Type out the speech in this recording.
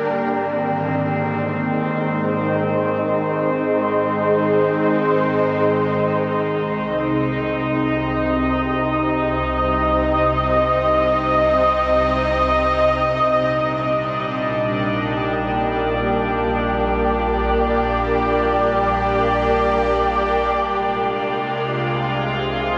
(no speech)